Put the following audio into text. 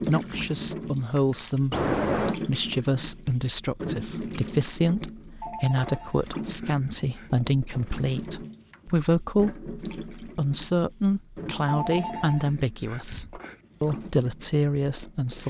noxious, unwholesome, mischievous and destructive, deficient, inadequate, scanty and incomplete, equivocal, uncertain, cloudy and ambiguous, deleterious and